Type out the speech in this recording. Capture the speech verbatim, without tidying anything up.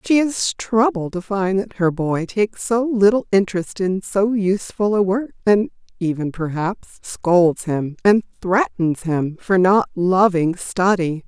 She is troubled to find that her boy takes so little interest in so useful a work, and even perhaps scolds him and threatens him for not loving study.